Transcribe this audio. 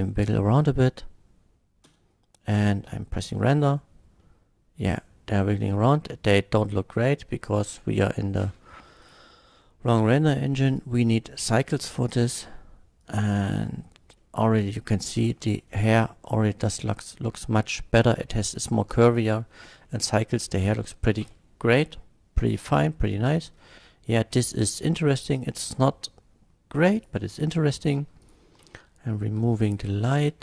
wiggle around a bit, and I'm pressing render. Yeah, they're wiggling around. They don't look great because we are in the wrong render engine. We need cycles for this, and already you can see the hair already looks much better. It's more curvier, and cycles, the hair looks pretty great, pretty fine, pretty nice. Yeah, this is interesting. It's not great, but it's interesting. I'm removing the light.